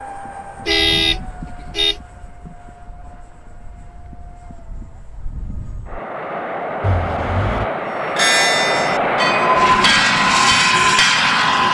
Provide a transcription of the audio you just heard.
(no speech)